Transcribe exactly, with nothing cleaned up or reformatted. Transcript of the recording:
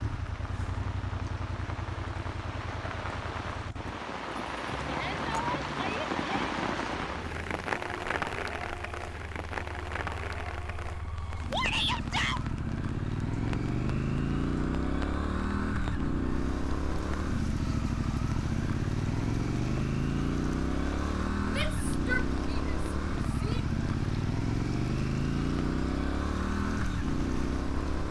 (no speech)